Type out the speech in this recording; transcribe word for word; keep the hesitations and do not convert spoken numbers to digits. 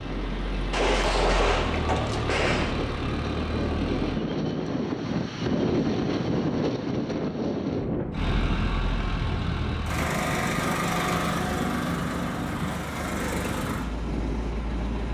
(no speech)